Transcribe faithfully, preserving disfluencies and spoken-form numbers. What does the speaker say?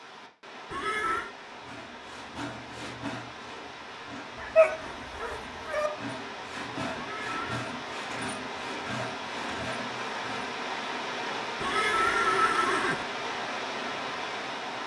(no speech)